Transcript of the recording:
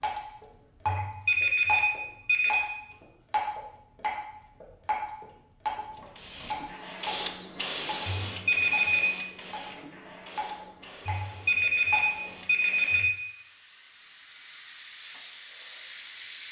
(no speech)